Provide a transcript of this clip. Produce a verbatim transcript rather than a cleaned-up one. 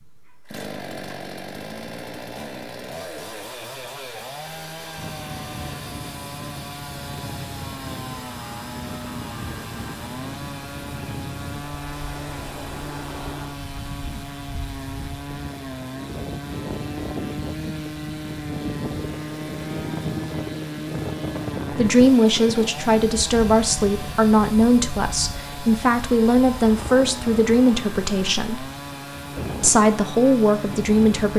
The dream wishes which try to disturb our sleep are not known to us. In fact, we learn of them first through the dream interpretation. Inside the whole work of the dream interpretation